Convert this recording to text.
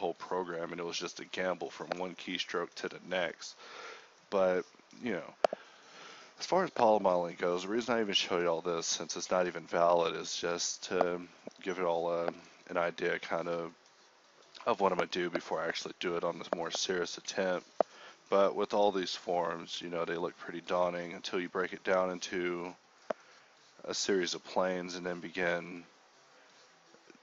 whole program, and it was just a gamble from one keystroke to the next. But, you know, as far as poly modeling goes, the reason I even show you all this, since it's not even valid, is just to give it all an idea kind of what I'm going to do before I actually do it on this more serious attempt. But with all these forms, you know, they look pretty daunting until you break it down into a series of planes and then begin